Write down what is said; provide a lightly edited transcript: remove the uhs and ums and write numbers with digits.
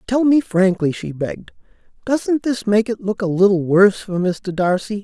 Tell me frankly, she begged. Doesn't this make it look a little worse for Mr. Darcy?